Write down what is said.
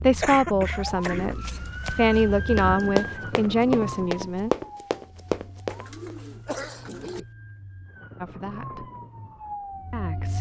They squabbled for some minutes, Fanny looking on with ingenuous amusement. Now for that.